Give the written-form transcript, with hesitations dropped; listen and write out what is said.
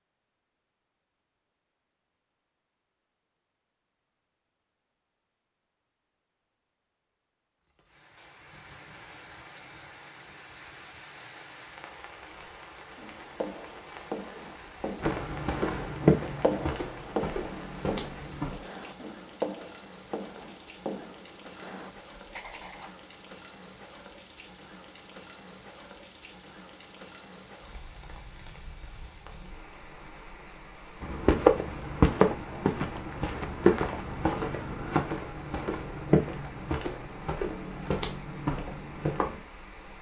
(no speech)